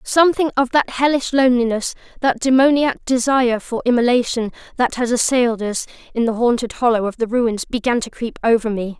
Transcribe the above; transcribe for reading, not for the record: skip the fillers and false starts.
Something of that hellish loneliness, that demoniac desire for immolation that has assailed us in the haunted hollow of the ruins began to creep over me.